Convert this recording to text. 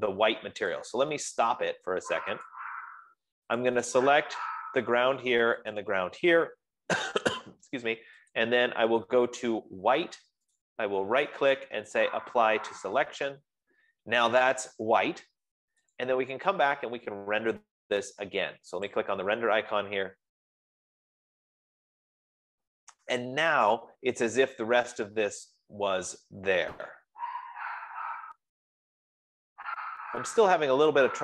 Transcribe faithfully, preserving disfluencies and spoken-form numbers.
the white material. So let me stop it for a second. I'm going to select the ground here and the ground here, excuse me, and then I will go to white. I will right click and say apply to selection. Now that's white. And then we can come back and we can render this again. So let me click on the render icon here. And now it's as if the rest of this was there. I'm still having a little bit of trouble